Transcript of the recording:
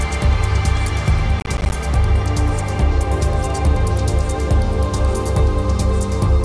(no speech)